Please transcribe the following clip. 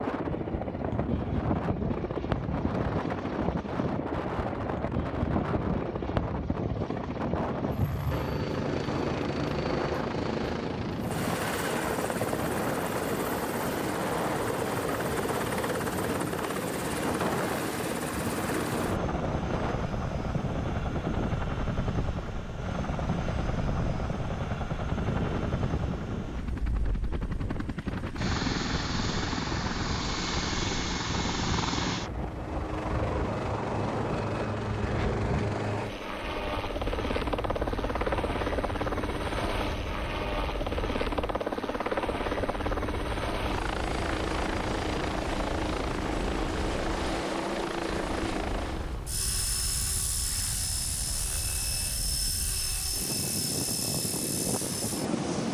(no speech)